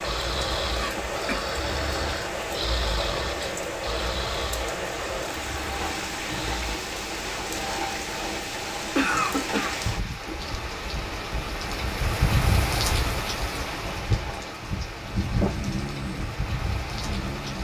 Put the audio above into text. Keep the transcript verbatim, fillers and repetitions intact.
(no speech)